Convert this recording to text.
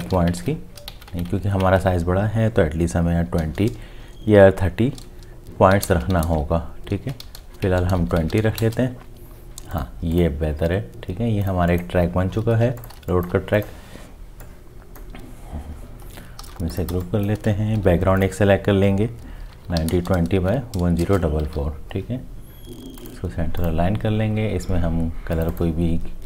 Points की नहीं, क्योंकि हमारा साइज़ बड़ा है तो एटलीस्ट हमें यहाँ 20 या 30 पॉइंट्स रखना होगा। ठीक है, फ़िलहाल हम 20 रख लेते हैं। हाँ, ये बेहतर है। ठीक है, ये हमारा एक ट्रैक बन चुका है, रोड का ट्रैक। इसे ग्रुप कर लेते हैं। बैकग्राउंड एक सेलेक्ट कर लेंगे 9020x1044। ठीक है, इसको सेंटर अलाइन कर लेंगे। इसमें हम कलर कोई भी